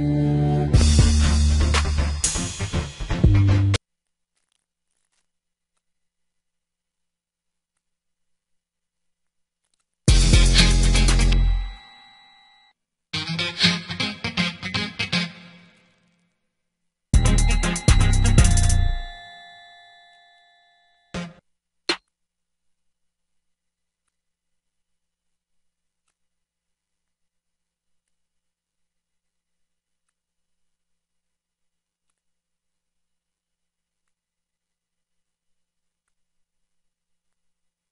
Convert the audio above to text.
(no speech)